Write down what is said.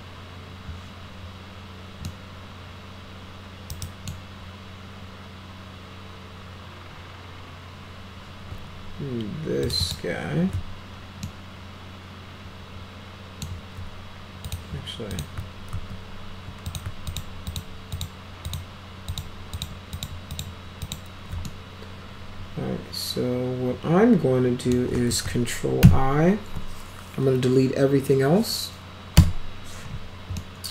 This guy. Actually, alright, so what I'm going to do is Control I. I'm going to delete everything else.